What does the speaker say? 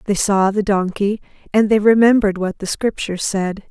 They saw the donkey, and they remembered what the Scripture said.